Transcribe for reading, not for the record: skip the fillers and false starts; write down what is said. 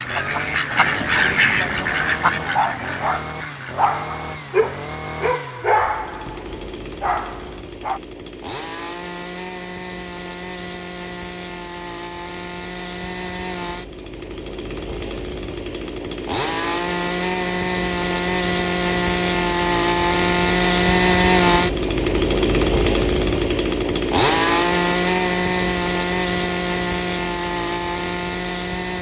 (no speech)